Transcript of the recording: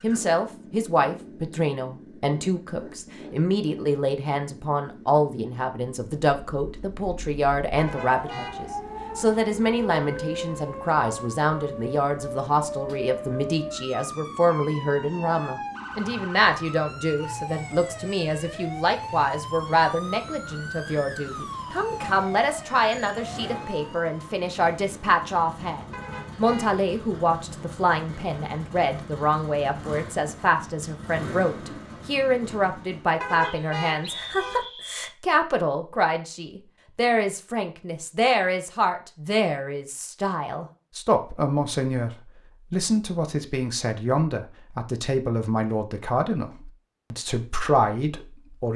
Himself, his wife, Petrino, and 2 cooks immediately laid hands upon all the inhabitants of the Dovecote, the poultry yard, and the rabbit hutches, so that as many lamentations and cries resounded in the yards of the hostelry of the Medici as were formerly heard in Rama. And even that you don't do, so that it looks to me as if you likewise were rather negligent of your duty. Come, let us try another sheet of paper and finish our dispatch offhand. Montalais, who watched the flying pen and read the wrong way upwards as fast as her friend wrote, here interrupted by clapping her hands. "Capital," cried she. "There is frankness, there is heart, there is style." "Stop, Monseigneur. Listen to what is being said yonder, at the table of my lord the Cardinal. To pride, or